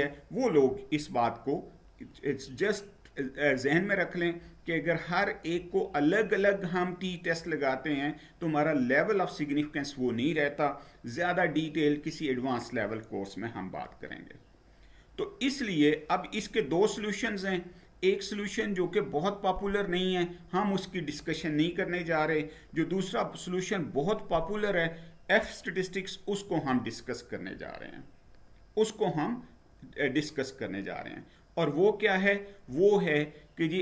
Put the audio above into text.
वो लोग इस बात को जस्ट जहन में रख लें कि अगर हर एक को अलग अलग हम टी टेस्ट लगाते हैं तो हमारा लेवल ऑफ सिग्निफिकेंस वो नहीं रहता। ज़्यादा डिटेल किसी एडवांस लेवल कोर्स में हम बात करेंगे। तो इसलिए अब इसके दो सॉल्यूशंस हैं। एक सॉल्यूशन जो कि बहुत पॉपुलर नहीं है, हम उसकी डिस्कशन नहीं करने जा रहे। जो दूसरा सॉल्यूशन बहुत पॉपुलर है, एफ स्टैटिस्टिक्स, उसको हम डिस्कस करने जा रहे हैं। और वो क्या है? वो है कि जी